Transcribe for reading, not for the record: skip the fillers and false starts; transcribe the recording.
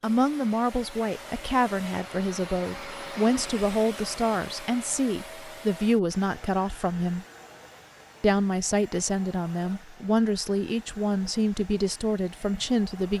Among the marbles white a cavern had for his abode, whence to behold the stars, and see, the view was not cut off from him. Down my sight descended on them. Wondrously each one seemed to be distorted from chin to the beginning.